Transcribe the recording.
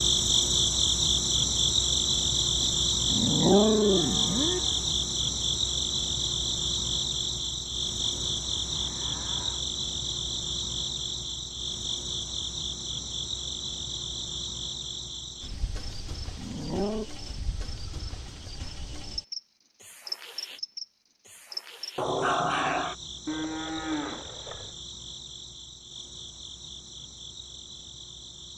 (no speech)